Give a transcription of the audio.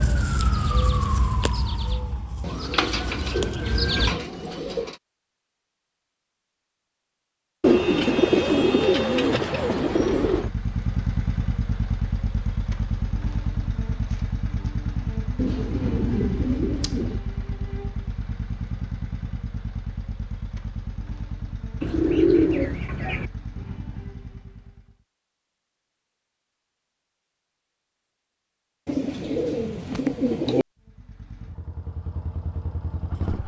(no speech)